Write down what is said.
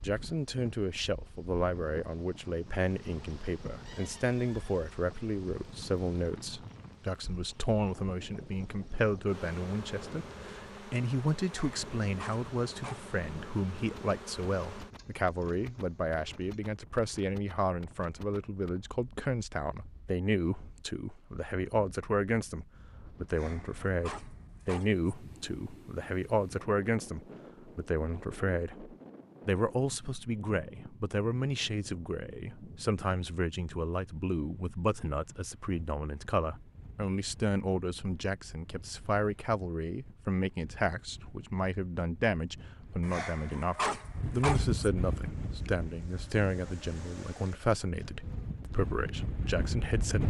Jackson turned to a shelf of the library on which lay pen, ink, and paper, and standing before it rapidly wrote several notes. Jackson was torn with emotion at being compelled to abandon Winchester, and he wanted to explain how it was to the friend whom he liked so well. The cavalry, led by Ashby, began to press the enemy hard in front of a little village called Kernstown. They knew, too, of the heavy odds that were against them, but they weren't afraid. They were all supposed to be grey, but there were many shades of grey, sometimes verging to a light blue with butternut as the predominant colour. Only stern orders from Jackson kept his fiery cavalry from making attacks which might have done damage, but not damage enough. The minister said nothing, standing and staring at the general like one fascinated. Preparation. Jackson had said